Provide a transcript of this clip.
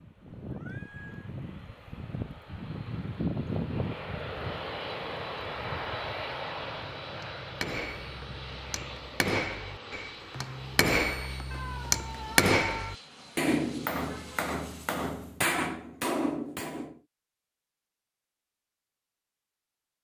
(no speech)